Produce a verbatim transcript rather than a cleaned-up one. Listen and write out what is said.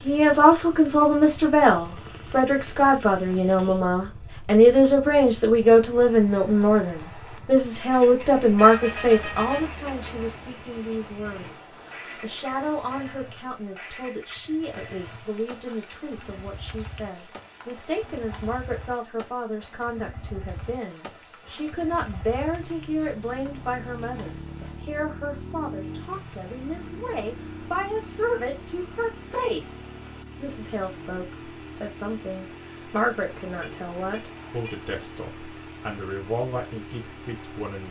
He has also consulted Mister Bell, Frederick's godfather, you know, Mamma, and it is arranged that we go to live in Milton Northern. Missus Hale looked up in Margaret's face all the time she was speaking these words. The shadow on her countenance told that she, at least, believed in the truth of what she said. Mistaken as Margaret felt her father's conduct to have been, she could not bear to hear it blamed by her mother. Hear her father talked of in this way by a servant to her face. Missus Hale spoke, said something. Margaret could not tell what. Hold the desktop, and the revolver in it clicked one and